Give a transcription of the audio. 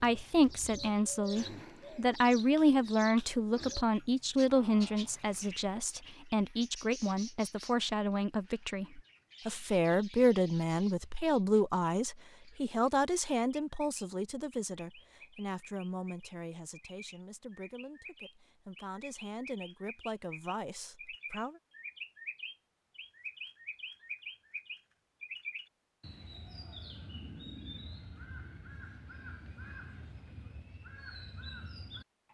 "I think," said Anne slowly, "that I really have learned to look upon each little hindrance as a jest, and each great one as the foreshadowing of victory." A fair, bearded man with pale blue eyes, he held out his hand impulsively to the visitor, and after a momentary hesitation, Mr. Briggerland took it and found his hand in a grip like a vice.